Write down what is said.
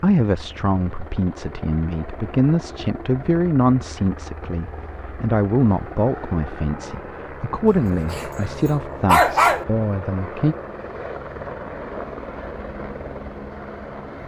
I have a strong propensity in me to begin this chapter very nonsensically, and I will not balk my fancy. Accordingly, I set off thus for the monkey.